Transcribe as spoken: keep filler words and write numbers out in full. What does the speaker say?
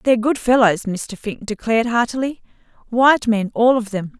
"They're good fellows," Mister Fink declared heartily. "White men, all of them.